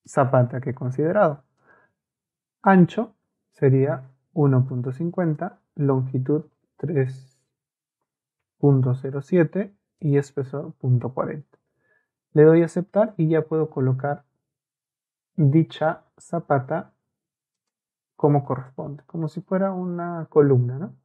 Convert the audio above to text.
zapata que he considerado. Ancho sería 1.50, longitud 3.07 y espesor 0.40. Le doy a aceptar y ya puedo colocar dicha zapata como corresponde, como si fuera una columna, ¿no?